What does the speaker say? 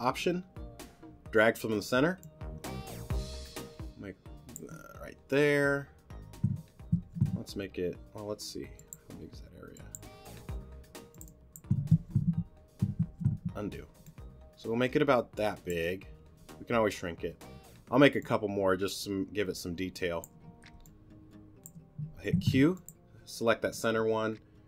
option, drag from the center, make right there. Let's make it, well, let's see, how big is that area? Undo. So we'll make it about that big. We can always shrink it. I'll make a couple more just to give it some detail. I'll hit Q, select that center one,